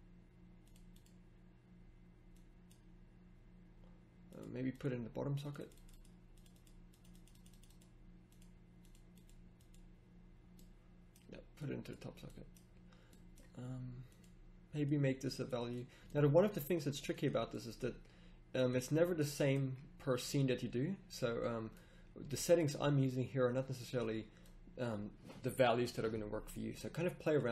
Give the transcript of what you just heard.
Maybe put it in the bottom socket. Yep, put it into the top socket. Maybe make this a value. Now, one of the things that's tricky about this is that it's never the same per scene that you do. So the settings I'm using here are not necessarily the values that are going to work for you. So kind of play around